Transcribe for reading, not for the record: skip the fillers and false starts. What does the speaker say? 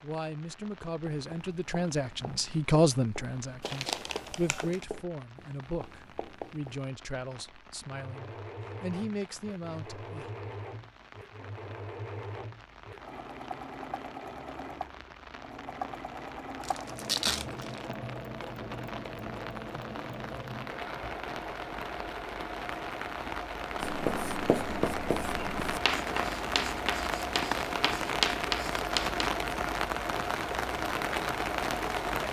Why, Mr. Micawber has entered the transactions, he calls them transactions, with great form in a book, rejoined Traddles, smiling, and he makes the amount